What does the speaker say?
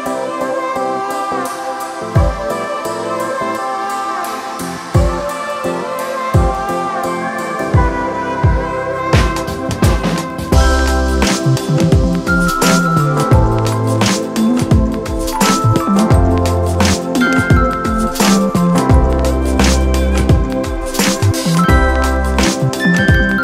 (no speech)